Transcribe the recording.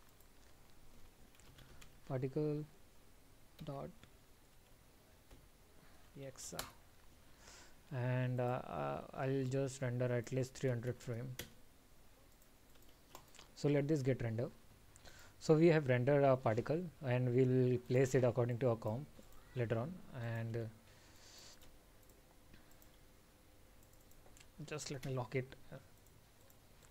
particle dot exa, and I'll just render at least 300 frame. So let this get rendered. So we have rendered a particle and we'll place it according to a comp later on, and just let me lock it.